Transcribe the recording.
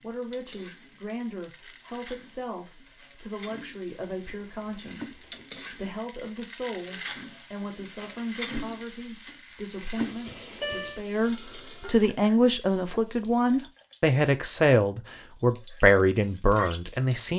What are riches, grandeur, health itself, to the luxury of a pure conscience, the health of the soul, and what the sufferings of poverty, disappointment, despair, to the anguish of an afflicted one? They had exhaled, were buried and burned, and they seemed